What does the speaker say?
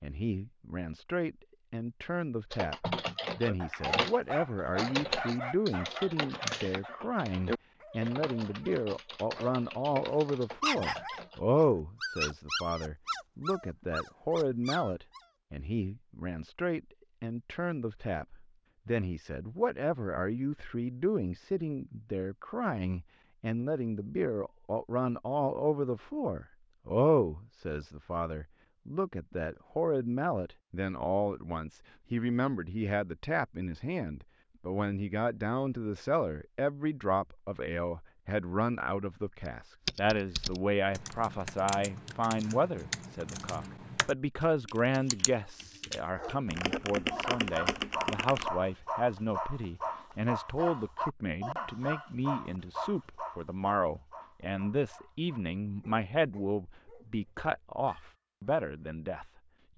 And he ran straight and turned the tap. Then he said, "Whatever are you three doing, sitting there crying and letting the beer run all over the floor?" "Oh," says the father, "look at that horrid mallet." And he ran straight and turned the tap. Then he said, "Whatever are you three doing, sitting there crying and letting the beer run all over the floor?" "Oh," says the father, "look at that horrid mallet." Then all at once he remembered he had the tap in his hand, but when he got down to the cellar, every drop of ale had run out of the cask. "That is the way I prophesy fine weather," said the cock. "But because grand guests are coming for the Sunday, the housewife has no pity, and has told the cookmaid to make me into soup for the morrow, and this evening my head will be cut off better than death.